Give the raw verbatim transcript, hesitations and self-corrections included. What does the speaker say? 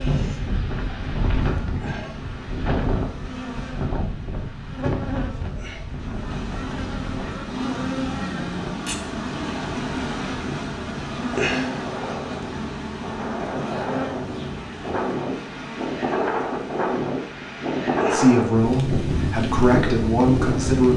Sea of Rome had corrected one considerable